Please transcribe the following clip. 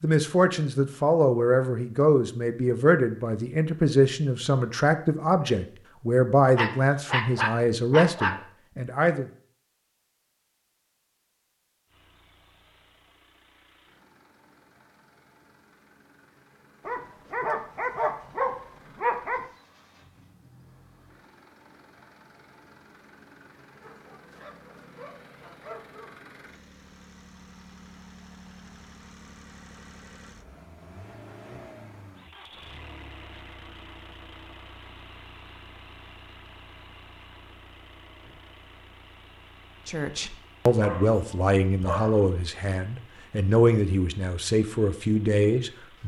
The misfortunes that follow wherever he goes may be averted by the interposition of some attractive object, whereby the glance from his eye is arrested, and either church. All that wealth lying in the hollow of his hand, and knowing that he was now safe for a few days,